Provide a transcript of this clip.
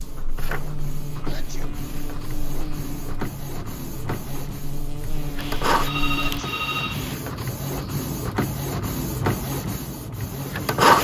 (no speech)